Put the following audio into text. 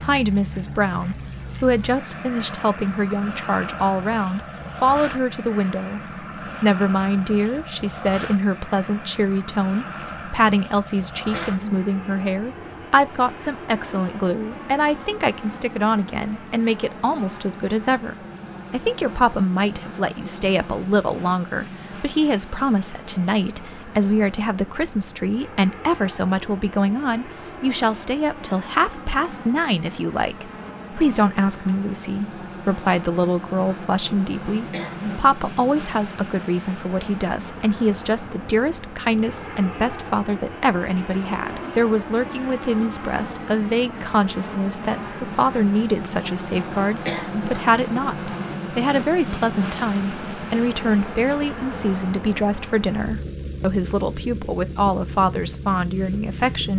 Kind Mrs. Brown, who had just finished helping her young charge all round, followed her to the window. "Never mind, dear," she said in her pleasant, cheery tone, patting Elsie's cheek and smoothing her hair. "I've got some excellent glue, and I think I can stick it on again and make it almost as good as ever. I think your papa might have let you stay up a little longer, but he has promised that tonight, as we are to have the Christmas tree and ever so much will be going on, you shall stay up till 9:30 if you like." "Please don't ask me, Lucy," replied the little girl, blushing deeply. "Papa always has a good reason for what he does, and he is just the dearest, kindest, and best father that ever anybody had." There was lurking within his breast a vague consciousness that her father needed such a safeguard, but had it not. They had a very pleasant time, and returned barely in season to be dressed for dinner. Though his little pupil, with all of father's fond, yearning affection,